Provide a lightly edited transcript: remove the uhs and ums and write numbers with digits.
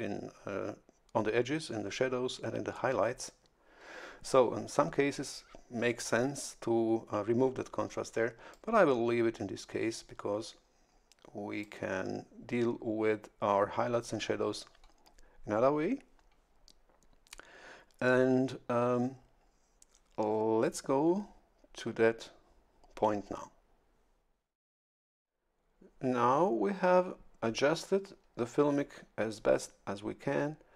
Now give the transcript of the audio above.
on the edges, in the shadows and in the highlights. So in some cases it makes sense to remove that contrast there, but I will leave it in this case because we can deal with our highlights and shadows another way. And let's go to that point now. Now we have adjusted the filmic as best as we can